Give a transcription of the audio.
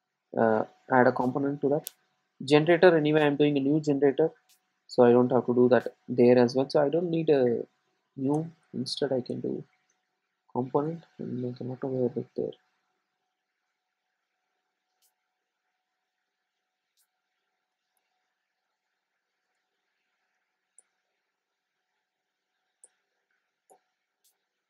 add a component to that. Generator, anyway I'm doing a new generator, so I don't have to do that there as well, so I don't need a new. Instead I can do component and make an auto variable there.